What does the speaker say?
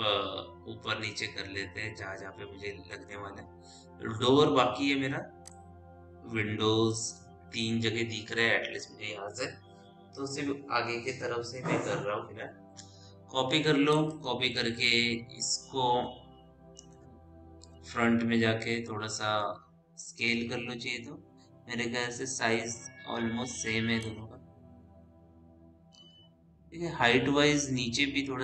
ऊपर नीचे कर लेते हैं जहां जहां पे मुझे लगने वाला है। डोर बाकी है मेरा, विंडोज 3 जगह दिख रहा है एटलीस्ट मुझे यहाँ से, तो सिर्फ आगे की तरफ से मैं कर रहा हूँ। फिर कॉपी कर लो, कॉपी करके इसको फ्रंट में जाके थोड़ा सा स्केल कर लो चाहिए तो। मेरे ख्याल से साइज ऑलमोस्ट सेम है दोनों का, ठीक है। हाइट वाइज नीचे भी थोड़ा